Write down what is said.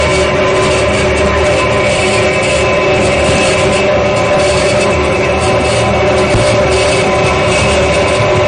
(no speech)